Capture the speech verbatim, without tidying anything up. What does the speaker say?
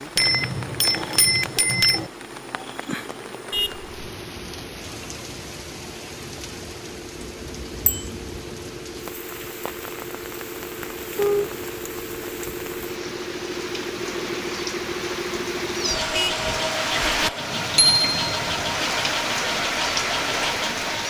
(no speech)